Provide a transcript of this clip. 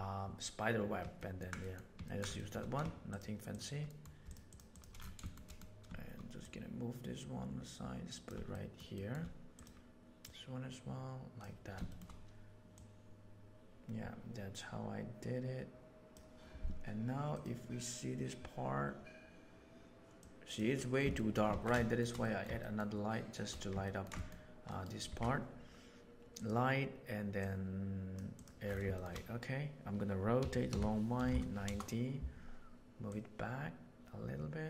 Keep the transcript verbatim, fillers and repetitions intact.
um, spider web, and then yeah, I just use that one, nothing fancy. And just gonna move this one aside, just put it right here. This one as well, like that. Yeah, that's how I did it. And now if we see this part, see, it's way too dark, right? That is why I add another light just to light up uh, this part. Light and then area light. Okay, I'm gonna rotate the long line ninety, move it back a little bit.